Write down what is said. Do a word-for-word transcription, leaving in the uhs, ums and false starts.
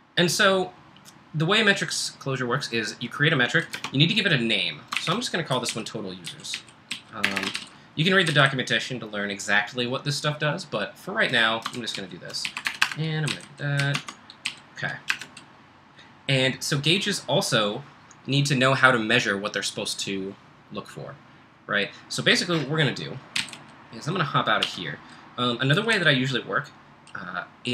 And so the way metrics closure works is you create a metric, you need to give it a name. So I'm just going to call this one total users. Um, you can read the documentation to learn exactly what this stuff does, but for right now, I'm just going to do this. And I'm going to do that. Okay. And so gauges also need to know how to measure what they're supposed to look for, right? So basically what we're going to do is I'm going to hop out of here. Um, another way that I usually work uh,